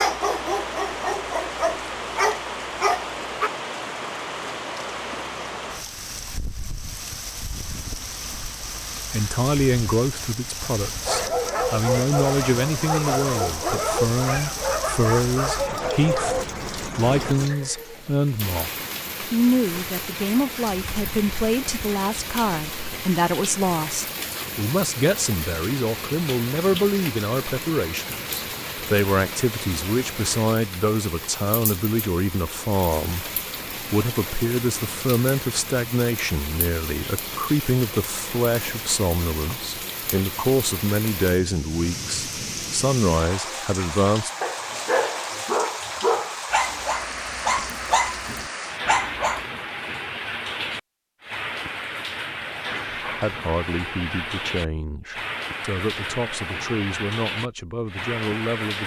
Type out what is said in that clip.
Entirely engrossed with its products, having no knowledge of anything in the world but fern, furs, heath, lichens, and moss. He knew that the game of life had been played to the last card, and that it was lost. We must get some berries, or Krim will never believe in our preparations. They were activities which, beside those of a town, a village, or even a farm, would have appeared as the ferment of stagnation, merely a creeping of the flesh of somnolence. In the course of many days and weeks, sunrise had advanced. Had hardly heeded the change, so that the tops of the trees were not much above the general level of the